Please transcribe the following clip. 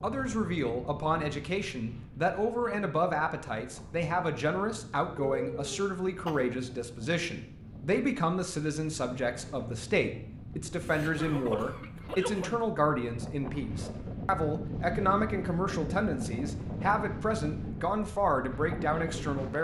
Others reveal, upon education, that over and above appetites, they have a generous, outgoing, assertively courageous disposition. They become the citizen subjects of the state, its defenders in war, its internal guardians in peace. Travel, economic and commercial tendencies have at present gone far to break down external barriers.